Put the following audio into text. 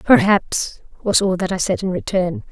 "Perhaps," was all that I said in return.